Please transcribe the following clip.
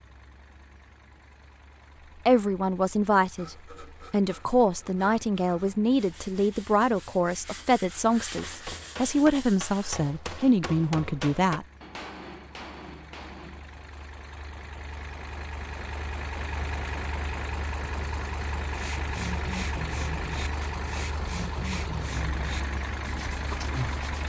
Everyone was invited, and of course the nightingale was needed to lead the bridal chorus of feathered songsters. As he would have himself said, any greenhorn could do that.